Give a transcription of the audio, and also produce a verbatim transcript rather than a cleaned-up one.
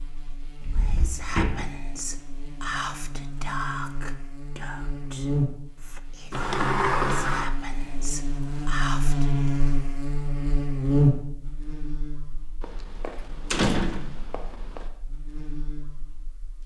This happens after dark. Don't forget. This happens after.